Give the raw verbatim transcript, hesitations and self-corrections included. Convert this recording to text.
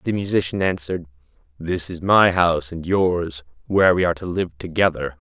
The musician answered, "This is my house and yours, where we are to live together."